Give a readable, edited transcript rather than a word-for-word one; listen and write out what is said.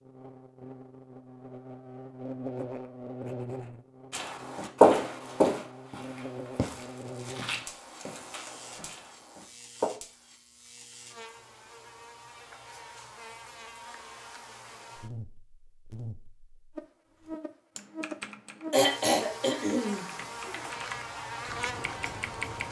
(no speech)